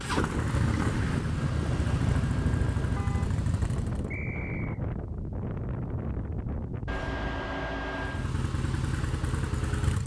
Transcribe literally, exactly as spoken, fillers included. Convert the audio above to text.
(no speech)